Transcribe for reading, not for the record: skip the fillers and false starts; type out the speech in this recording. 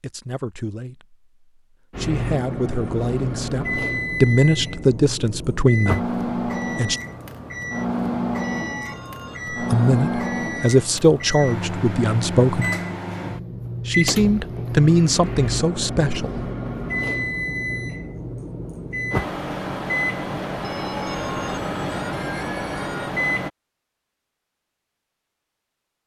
It's never too late. She had, with her gliding step, diminished the distance between them, and a minute, as if still charged with the unspoken. She seemed to mean something so special.